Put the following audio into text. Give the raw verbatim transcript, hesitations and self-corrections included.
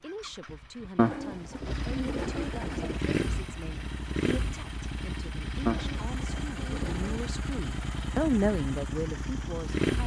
In a ship of two hundred tons with only two guns and thirty-six men, we attacked into the English armed schooner with a Moorish crew, well knowing that where Lafitte was